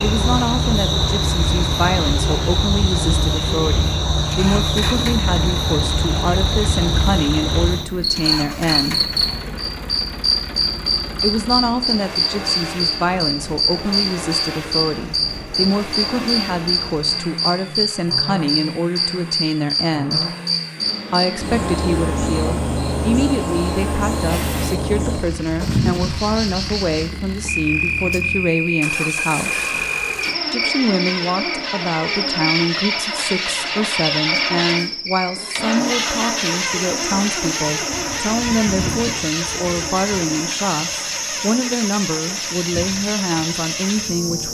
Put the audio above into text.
It was not often that the gypsies used violence or openly resisted authority. They more frequently had recourse to artifice and cunning in order to attain their end. It was not often that the gypsies used violence or openly resisted authority. They more frequently had recourse to artifice and cunning in order to attain their end. I expected he would appeal. Immediately, they packed up, secured the prisoner, and were far enough away from the scene before the curé re-entered his house. Egyptian women walked about the town in groups of 6 or 7, and while some were talking to the townspeople, telling them their fortunes or bartering in shops, one of their number would lay her hands on anything which